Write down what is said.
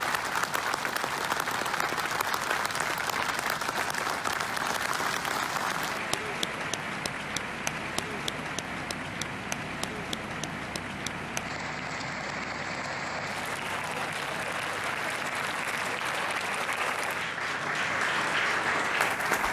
(no speech)